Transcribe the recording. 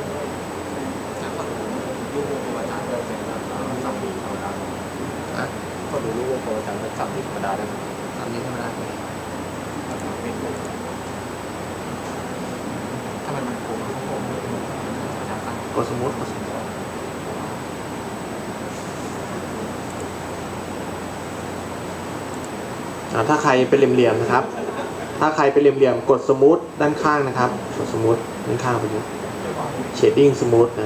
Lu mau baca ada sambil pada. Kok dulu mau baca ada sambil pada. Sambil pada.ถ้ามันโค้งก็สมมติถ้าใครเป็นเหลี่ยมๆนะครับถ้าใครเป็นเหลี่ยมๆกดสมูทด้านข้างนะครับกดสมูทด้านข้างไปดูเชดดิ้งสมูทนะ